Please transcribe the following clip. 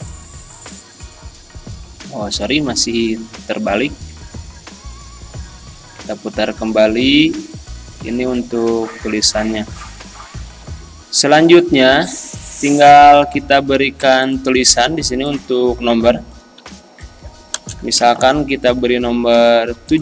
Oh sorry, masih terbalik. Kita putar kembali. Ini untuk tulisannya. Selanjutnya tinggal kita berikan tulisan di sini untuk nomor. Misalkan kita beri nomor 7.